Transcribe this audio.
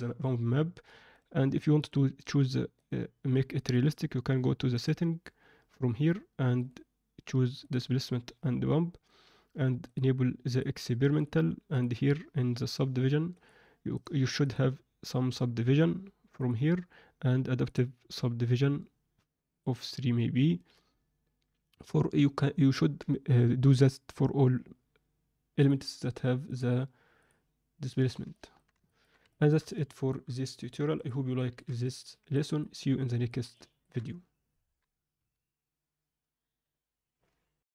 round map. And if you want to choose make it realistic, you can go to the setting from here and choose displacement and bump and enable the experimental. And here in the subdivision, you should have some subdivision from here and adaptive subdivision of 3 maybe. For you should do that for all elements that have the displacement. And that's it for this tutorial. I hope you like this lesson. See you in the next video.